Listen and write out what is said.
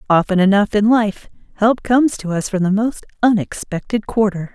Often enough in life, help comes to us from the most unexpected quarter.